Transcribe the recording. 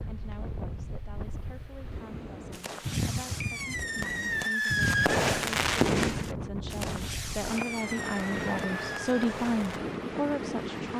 and now it was that Dolly's carefully convalescing about presence of mind came to her secrets and shadows that underlie the island waters so defined, or of such